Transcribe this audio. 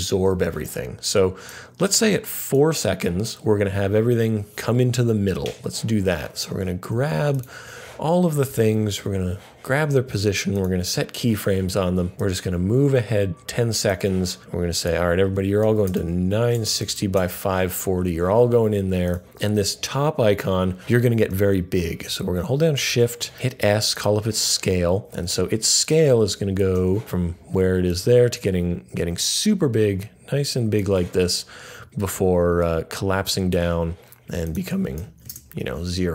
absorb everything. So let's say at 4 seconds, we're going to have everything come into the middle. Let's do that. So we're going to grab all of the things. We're going to grab their position. We're going to set keyframes on them. We're just going to move ahead 10 seconds. We're going to say, all right, everybody, you're all going to 960 by 540. You're all going in there. And this top icon, you're going to get very big. So we're going to hold down Shift, hit S, call up its scale. And so its scale is going to go from where it is there to getting super big, nice and big like this, before collapsing down and becoming, 0.